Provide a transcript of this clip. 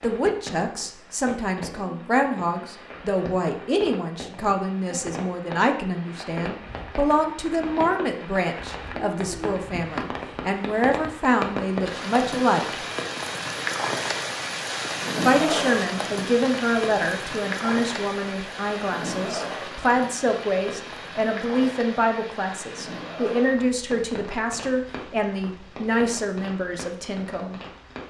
The woodchucks, sometimes called groundhogs, though why anyone should call them this is more than I can understand, belong to the marmot branch of the squirrel family, and wherever found they look much alike. Vida Sherman had given her a letter to an earnest woman in eyeglasses, plaid silk waist, and a belief in Bible classes, who introduced her to the pastor and the nicer members of Tincomb.